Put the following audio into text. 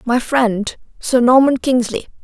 my friend, Sir Norman Kingsley.